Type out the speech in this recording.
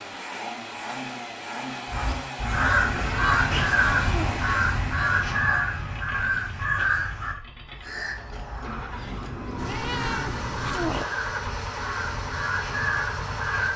(no speech)